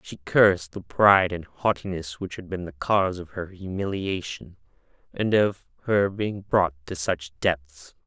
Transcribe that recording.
She cursed the pride and haughtiness which had been the cause of her humiliation, and of her being brought to such depths.